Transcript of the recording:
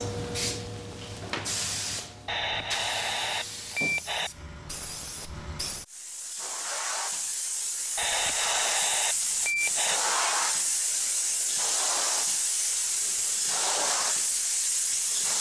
(no speech)